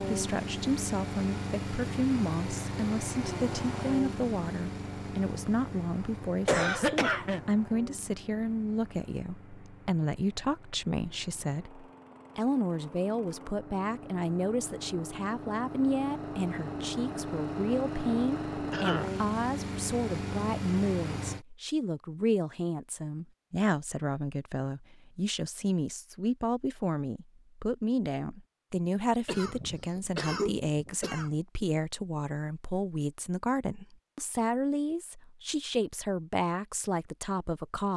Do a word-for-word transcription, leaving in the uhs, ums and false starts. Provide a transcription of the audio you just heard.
He stretched himself on the thick perfumed moss and listened to the tinkling of the water, and it was not long before he fell asleep. I'm going to sit here and look at you, and let you talk to me, she said. Eleanor's veil was put back, and I noticed that she was half laughing yet, and her cheeks were real pink, and her eyes were sort of bright and moist. She looked real handsome. Now, said Robin Goodfellow, you shall see me sweep all before me. Put me down. They knew how to feed the chickens and hunt the eggs and lead Pierre to water and pull weeds in the garden. Satterlees, she shapes her backs like the top of a car.